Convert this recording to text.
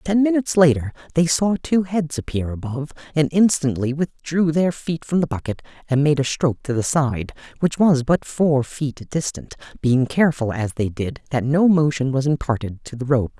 10 minutes later, they saw 2 heads appear above, and instantly withdrew their feet from the bucket and made a stroke to the side, which was but 4 feet distant, being careful as they did that no motion was imparted to the rope.